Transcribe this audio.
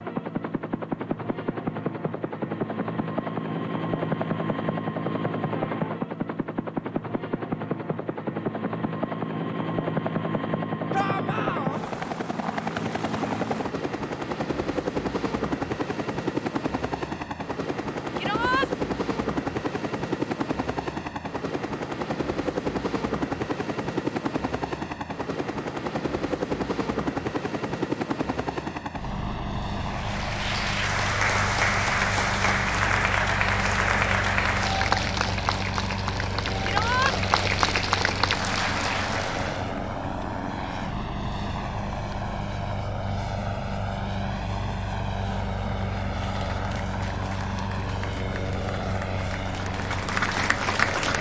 (no speech)